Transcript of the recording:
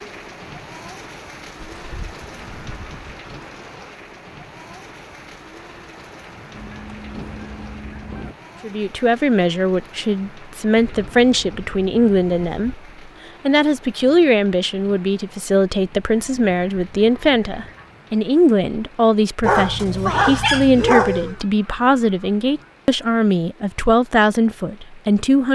Tribute to every measure which should cement the friendship between England and them, and that his peculiar ambition would be to facilitate the prince's marriage with the Infanta. In England, all these professions were hastily interpreted to be positive engagement. The English army of 12,000 foot and 200